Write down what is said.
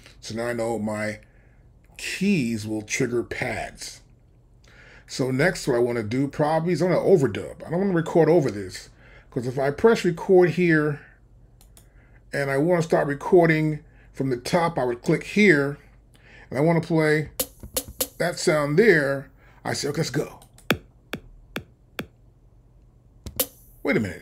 So now I know my keys will trigger pads. So next what I want to do probably is I want to overdub. I don't want to record over this, because if I press record here and I want to start recording from the top, I would click here and I want to play that sound there. I say, okay, let's go. Wait a minute.